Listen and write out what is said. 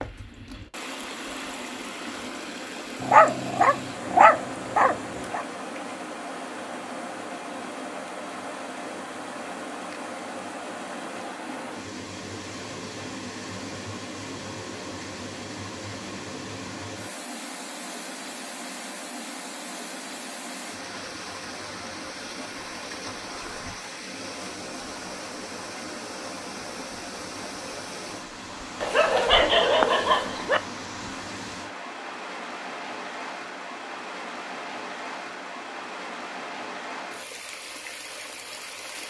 (no speech)